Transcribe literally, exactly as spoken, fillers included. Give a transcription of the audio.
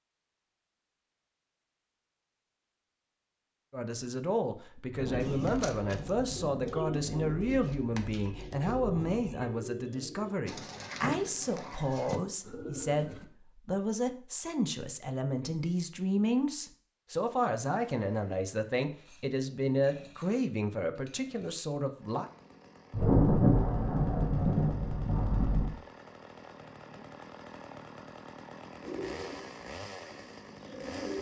Goddess is at all, because I remember when I first saw the goddess in a real human being and how amazed I was at the discovery. I suppose, he said, there was a sensuous element in these dreamings. So far as I can analyze the thing, it has been a craving for a particular sort of life.